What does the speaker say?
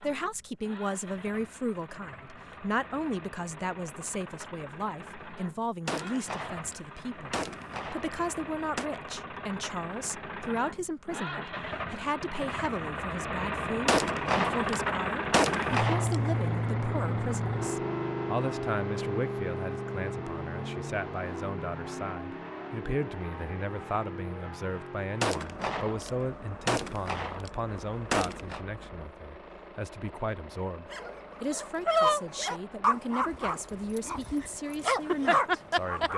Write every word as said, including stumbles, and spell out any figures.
Their housekeeping was of a very frugal kind, not only because that was the safest way of life, involving the least offense to the people, but because they were not rich, and Charles, throughout his imprisonment, had had to pay heavily for his bad food and for his guard, and was the living of the poorer prisoners. All this time, Mister Wickfield had his glance upon her as she sat by his own daughter's side. It appeared to me that he never thought of being observed by anyone, but was so intent upon her and upon his own thoughts in connection with her, as to be quite absorbed. It is frightful, said she, that one can never guess whether you are speaking seriously or not. Sorry to